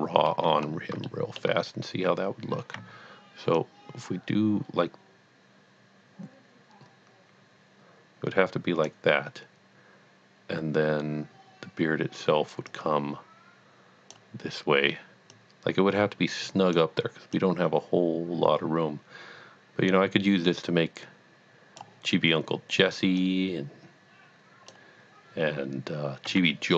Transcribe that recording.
raw on him real fast and see how that would look. So if we do like, it would have to be like that, and then the beard itself would come this way. Like it would have to be snug up there because we don't have a whole lot of room. But you know, I could use this to make Chibi Uncle Jesse and Chibi